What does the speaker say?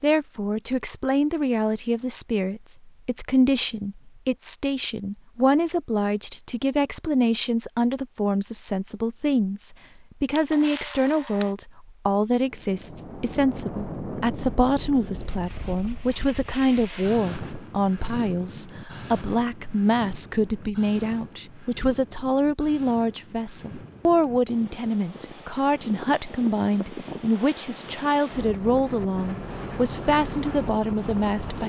Therefore, to explain the reality of the spirit, its condition, its station, one is obliged to give explanations under the forms of sensible things, because in the external world, all that exists is sensible. At the bottom of this platform, which was a kind of wharf on piles, a black mass could be made out, which was a tolerably large vessel, or wooden tenement, cart and hut combined, in which his childhood had rolled along, was fastened to the bottom of the mast by